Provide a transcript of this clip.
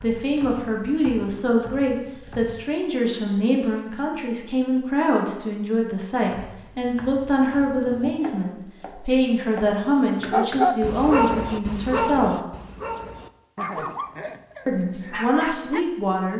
The fame of her beauty was so great that strangers from neighboring countries came in crowds to enjoy the sight, and looked on her with amazement, paying her that homage which is due only to Venus herself. One of Sweetwater,